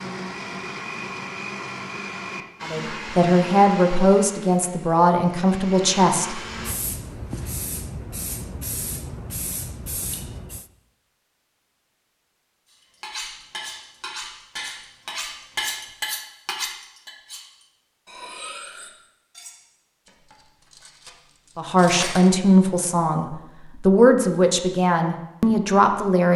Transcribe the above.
That her head reposed against the broad and comfortable chest. A harsh, untuneful song, the words of which began, when he had dropped the lyric